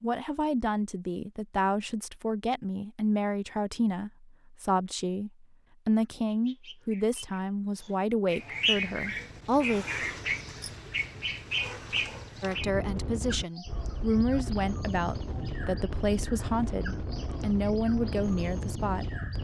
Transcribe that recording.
"What have I done to thee that thou shouldst forget me and marry Troutina?" sobbed she. And the king, who this time was wide awake, heard her. Ulrich. Character and position. Rumors went about that the place was haunted, and no one would go near the spot.